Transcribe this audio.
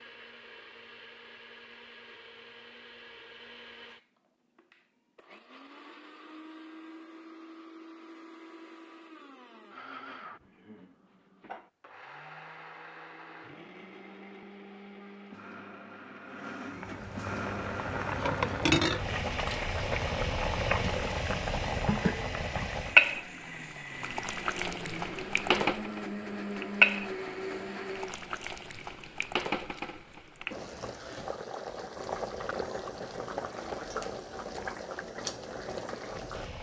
(no speech)